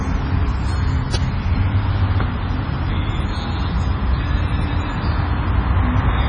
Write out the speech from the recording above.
(no speech)